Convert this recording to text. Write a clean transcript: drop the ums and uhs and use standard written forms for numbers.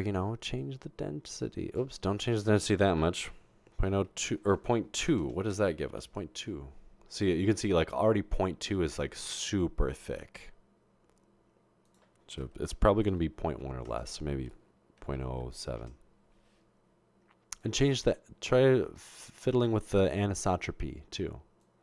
you know, change the density. Oops, don't change the density that much. 0.02 or 0.2. What does that give us? 0.2. See, you can see like already 0.2 is like super thick. So it's probably going to be 0.1 or less, so maybe 0.07. And change that. Try fiddling with the anisotropy too.